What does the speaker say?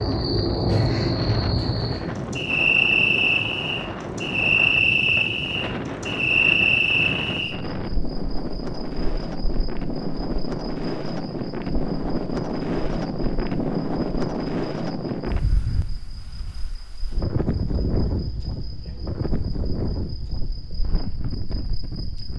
(no speech)